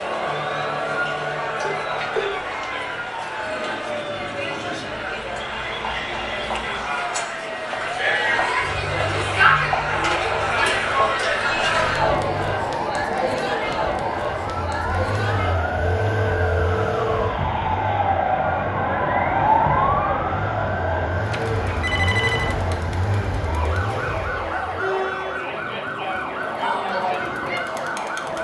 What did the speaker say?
(no speech)